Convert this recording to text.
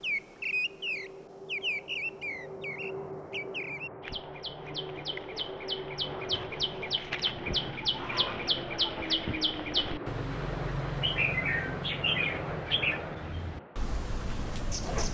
(no speech)